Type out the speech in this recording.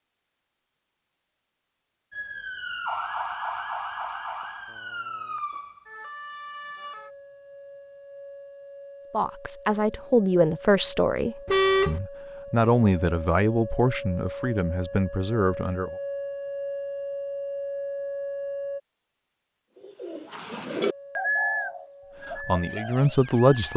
Box, as I told you in the first story. Not only that a valuable portion of freedom has been preserved under on the ignorance of the legislature.